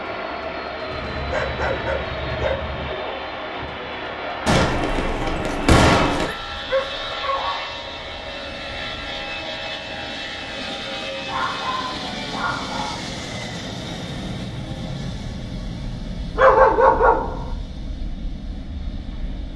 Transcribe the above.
(no speech)